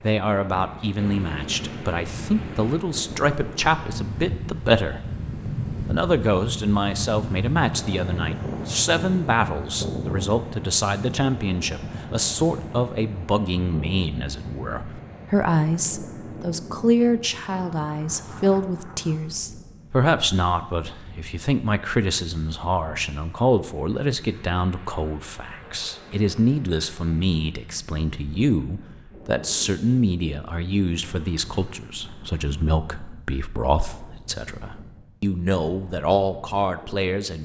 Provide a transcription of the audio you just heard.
They are about evenly matched, but I think the little striped chap is a bit the better. Another ghost and myself made a match the other night. 7 battles, the result to decide the championship. A sort of a bugging main, as it were. Her eyes, those clear child eyes, filled with tears. Perhaps not, but if you think my criticisms harsh and uncalled for, let us get down to cold facts. It is needless for me to explain to you that certain media are used for these cultures, such as milk, beef broth, etc. You know that all card players and